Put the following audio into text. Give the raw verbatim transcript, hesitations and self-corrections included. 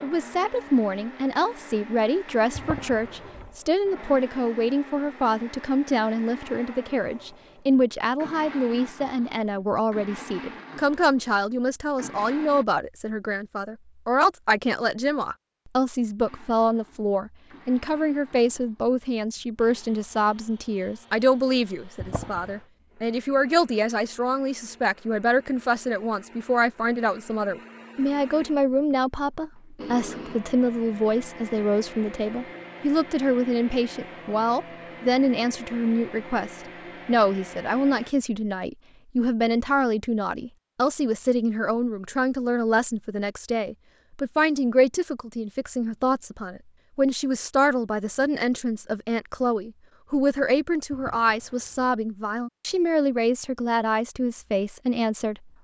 It was Sabbath morning, and Elsie, ready, dressed for church, stood in the portico waiting for her father to come down and lift her into the carriage, in which Adelheid, Louisa, and Enna were already seated. "Come, come, child, you must tell us all you know about it," said her grandfather, "or else I can't let Jim off." Elsie's book fell on the floor, and covering her face with both hands, she burst into sobs and tears. "I don't believe you," said his father, "and if you are guilty, as I strongly suspect, you had better confess it at once, before I find it out some other way." "May I go to my room now, papa?" asked the timid little voice as they rose from the table. He looked at her with an impatient "Well?" Then, in answer to her mute request, "No," he said, "I will not kiss you tonight. You have been entirely too naughty." Elsie was sitting in her own room trying to learn a lesson for the next day, but finding great difficulty in fixing her thoughts upon it, when she was startled by the sudden entrance of Aunt Chloe, who, with her apron to her eyes, was sobbing violently. She merely raised her glad eyes to his face and answered,